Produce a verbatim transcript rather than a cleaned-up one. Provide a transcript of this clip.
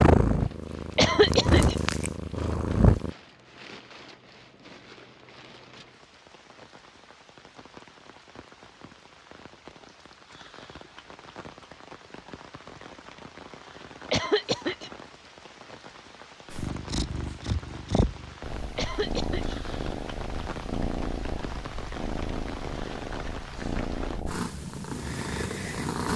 (no speech)